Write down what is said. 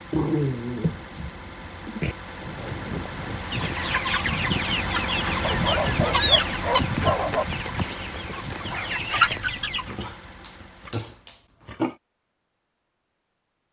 (no speech)